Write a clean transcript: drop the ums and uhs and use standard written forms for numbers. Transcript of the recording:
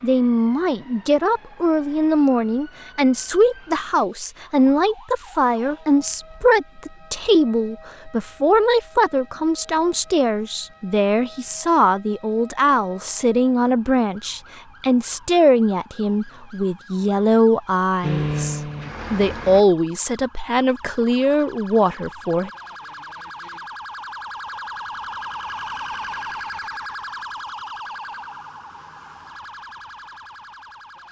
They might get up early in the morning and sweep the house and light the fire and spread the table before my father comes downstairs." There he saw the old owl sitting on a branch and staring at him with yellow eyes. They always set a pan of clear water for him.